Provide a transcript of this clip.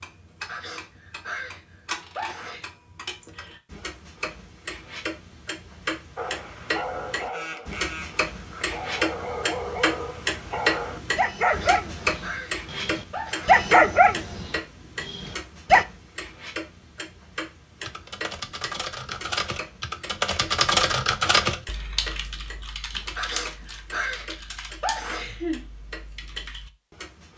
(no speech)